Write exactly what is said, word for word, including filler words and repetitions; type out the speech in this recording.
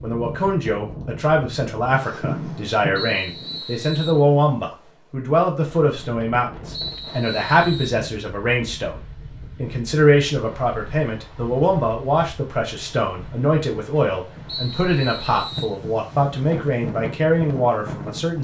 When the Wakonjo, a tribe of Central Africa, desire rain, they send to the Wawamba, who dwell at the foot of snowy mountains, and are the happy possessors of a rainstone. In consideration of a proper payment, the Wawamba wash the precious stone, anoint it with oil, and put it in a pot full of water, thought to make rain by carrying water from a certain